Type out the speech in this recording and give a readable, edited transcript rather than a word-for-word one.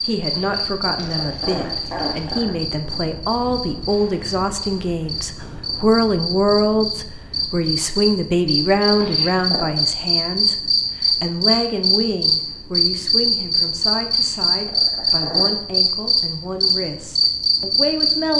He had not forgotten them a bit, and he made them play all the old exhausting games, whirling worlds, where you swing the baby round and round by his hands, and leg and wing, where you swing him from side to side by one ankle and one wrist. Away with Melody!